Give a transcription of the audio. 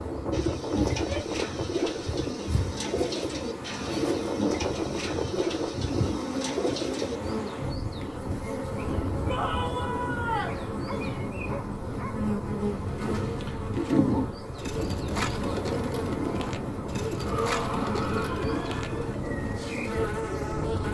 (no speech)